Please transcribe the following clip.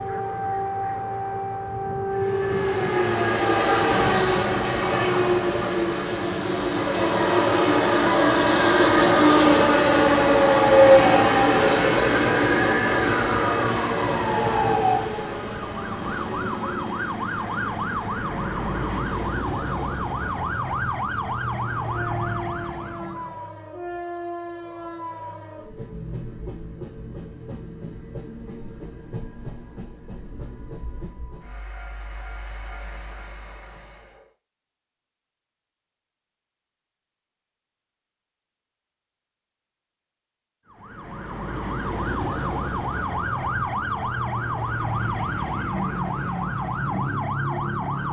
(no speech)